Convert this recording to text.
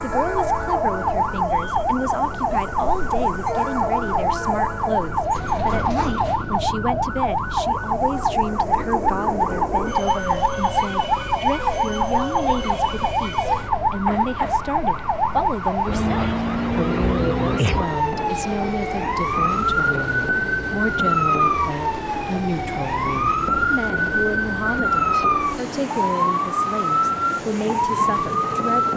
The girl was clever with her fingers and was occupied all day with getting ready their smart clothes, but at night, when she went to bed, she always dreamed that her godmother bent over her and said, "Dress your young ladies for the feast, and when they have started, follow them yourself." A relay thus wound is known as a differential relay, more generally called a neutral relay. Men who were Mohammedans, particularly the slaves, were made to suffer dreadful